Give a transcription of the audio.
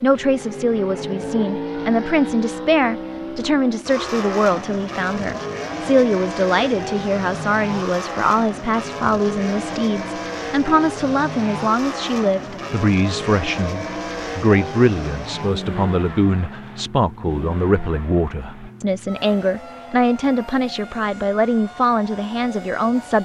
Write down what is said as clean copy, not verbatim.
No trace of Celia was to be seen, and the prince, in despair, determined to search through the world till he found her. Celia was delighted to hear how sorry he was for all his past follies and misdeeds, and promised to love him as long as she lived. The breeze freshened. Great brilliance burst upon the lagoon, sparkled on the rippling water. And anger, and I intend to punish your pride by letting you fall into the hands of your own subjects.